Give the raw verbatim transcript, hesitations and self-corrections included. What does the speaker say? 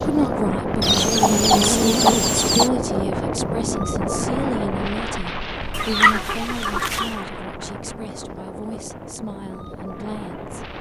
could not write because she didn't receive the possibility of expressing sincerely in a letter, even a faint part of what she expressed by voice, smile, and glance.